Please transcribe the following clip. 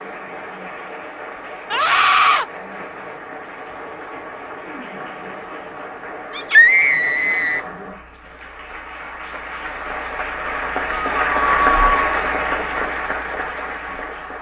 (no speech)